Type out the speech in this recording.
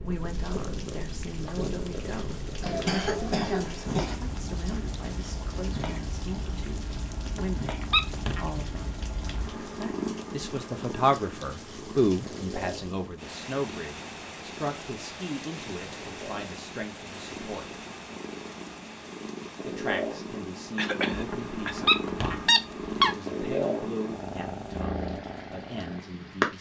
We went on. There's no other way to go. We found ourselves surrounded by this close-packed multitude, women, all of them. This was the photographer, who, in passing over the snow bridge, struck his ski into it to apply the strength of the support. The tracks can be seen on an open piece of rock. It was a pale blue at the top, but ends in the deepest